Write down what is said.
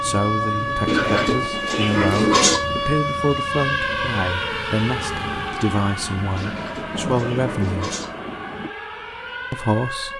So the taxicabs, in a row, appeared before the firm to pay their master to devise some way to swell the revenues. Of horse,